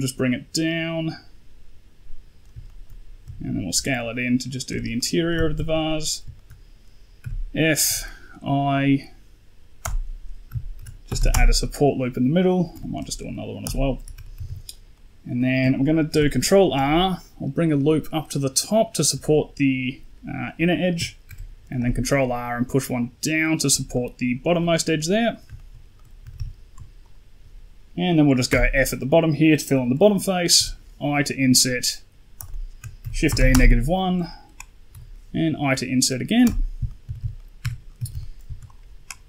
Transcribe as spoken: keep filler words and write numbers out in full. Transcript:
Just bring it down. And then we'll scale it in to just do the interior of the vase. F, I, just to add a support loop in the middle. I might just do another one as well. And then I'm going to do Control R. I'll bring a loop up to the top to support the uh, inner edge. And then Control R and push one down to support the bottommost edge there. And then we'll just go F at the bottom here to fill in the bottom face. I to inset. Shift A, negative one, and I to insert again.